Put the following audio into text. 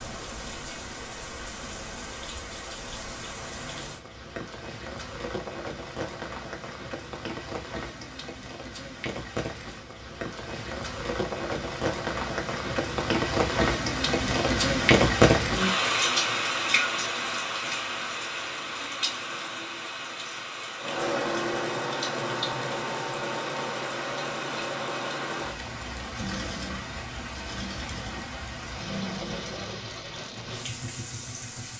(no speech)